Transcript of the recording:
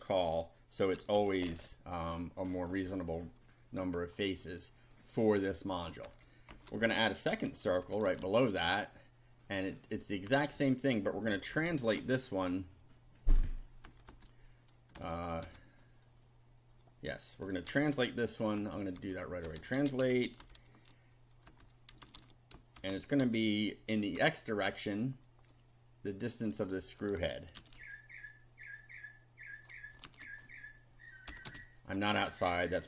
call, so it's always a more reasonable number of faces for this module. We're going to add a second circle right below that, and it's the exact same thing, but we're going to translate this one. Yes, we're going to translate this one. I'm going to do that right away. Translate, and it's going to be in the X direction, the distance of the screw head. I'm not outside, that's